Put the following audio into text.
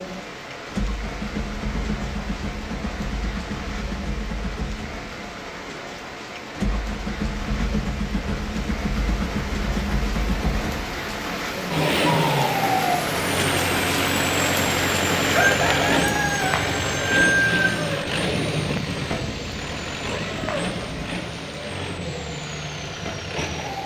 (no speech)